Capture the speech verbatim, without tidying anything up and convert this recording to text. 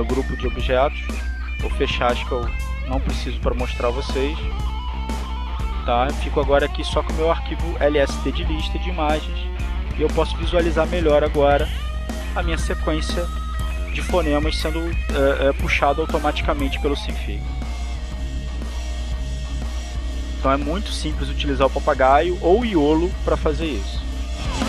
grupo de objetos. Vou fechar as que eu não preciso para mostrar a vocês. Tá? Fico agora aqui só com o meu arquivo L S T de lista de imagens e eu posso visualizar melhor agora a minha sequência de fonemas sendo é, é, puxado automaticamente pelo Synfig. Então é muito simples utilizar o Papagaio ou o Iolo para fazer isso.